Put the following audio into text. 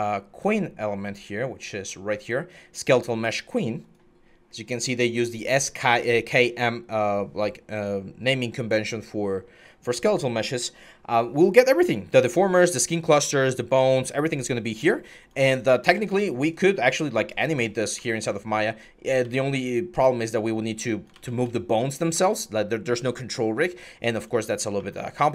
queen element here, which is right here, skeletal mesh queen. As you can see, they use the SKM naming convention for skeletal meshes. We'll get everything. The deformers, the skin clusters, the bones, everything is going to be here. And technically, we could actually animate this here inside of Maya. The only problem is that we will need to move the bones themselves. There's no control rig. And of course, that's a little bit complicated.